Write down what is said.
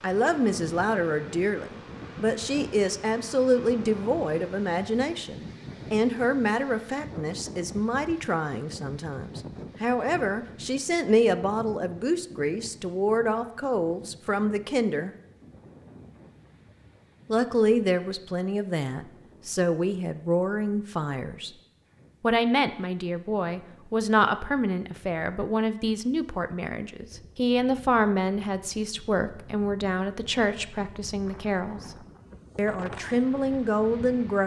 I love Mrs. Louderer dearly, but she is absolutely devoid of imagination, and her matter-of-factness is mighty trying sometimes. However, she sent me a bottle of goose grease to ward off colds from the kinder. Luckily, there was plenty of that, so we had roaring fires. What I meant, my dear boy, was not a permanent affair, but one of these Newport marriages. He and the farm men had ceased work and were down at the church practicing the carols. There are trembling golden groves